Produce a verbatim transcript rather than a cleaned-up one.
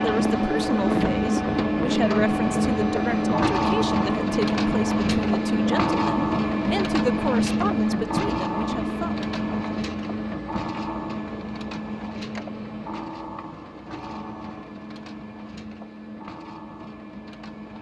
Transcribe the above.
There was the personal phase, which had reference to the direct altercation that had taken place between the two gentlemen, and to the correspondence between them which had followed.